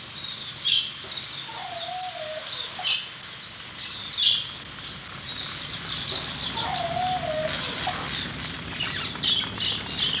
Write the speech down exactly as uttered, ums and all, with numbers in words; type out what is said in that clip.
(no speech)